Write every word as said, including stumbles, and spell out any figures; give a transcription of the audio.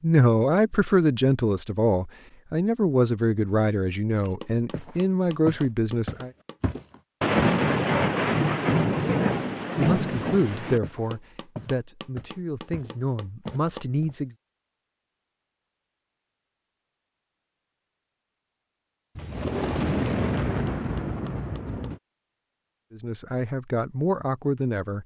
No, I prefer the gentlest of all. I never was a very good rider, as you know, and in my grocery business, I We must conclude, therefore, that material things known must needs exist. business I have got more awkward than ever.